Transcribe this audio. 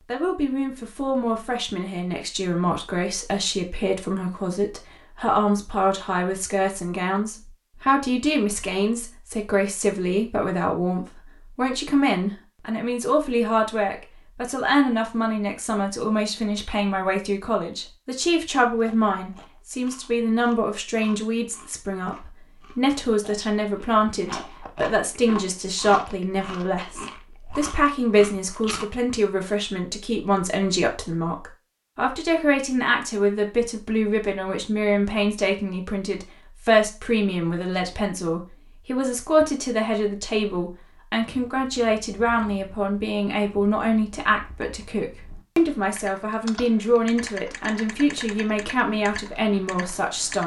There will be room for 4 more freshmen here next year, remarked Grace as she appeared from her closet, her arms piled high with skirts and gowns. How do you do, Miss Gaines? Said Grace civilly, but without warmth. Won't you come in? And it means awfully hard work, but I'll earn enough money next summer to almost finish paying my way through college. The chief trouble with mine seems to be the number of strange weeds that spring up, nettles that I never planted, but that sting just as sharply nevertheless. This packing business calls for plenty of refreshment to keep one's energy up to the mark. After decorating the actor with a bit of blue ribbon on which Miriam painstakingly printed First Premium with a lead pencil, he was escorted to the head of the table and congratulated roundly upon being able not only to act but to cook. I'm ashamed of myself for having been drawn into it, and in future you may count me out of any more such stunts.